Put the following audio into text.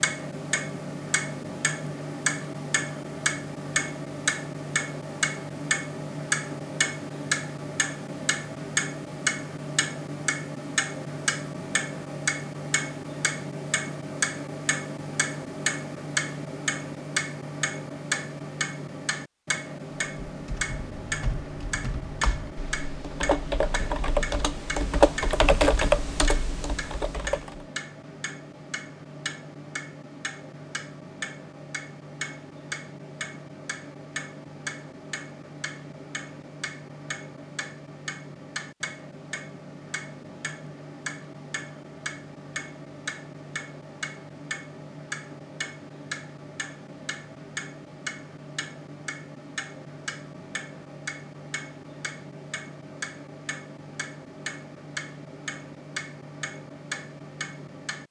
(no speech)